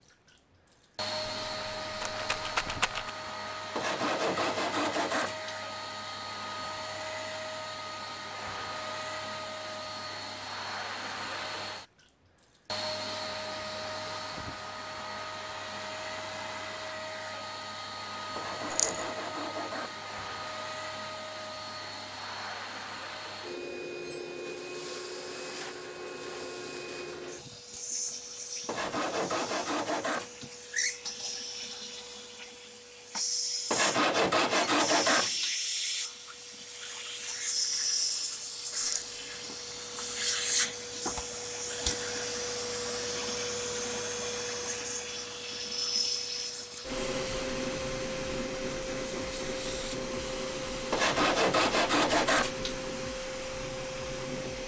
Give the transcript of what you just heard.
(no speech)